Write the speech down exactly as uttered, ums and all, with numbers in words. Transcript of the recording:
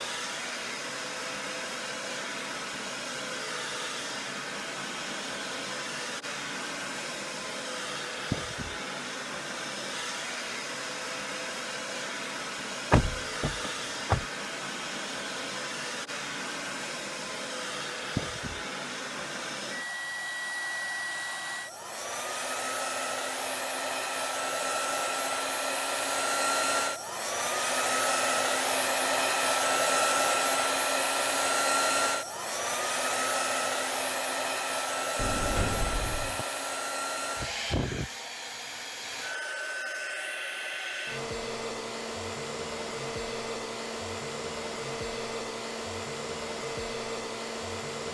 (no speech)